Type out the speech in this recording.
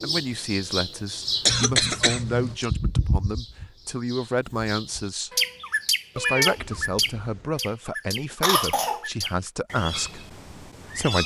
and when you see his letters, you must form no judgment upon them till you have read my answers. Must direct herself to her brother for any favour she has to ask. So my